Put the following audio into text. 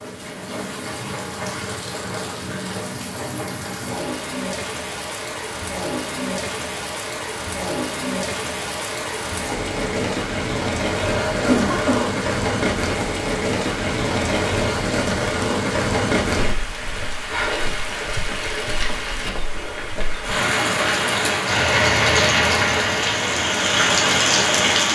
(no speech)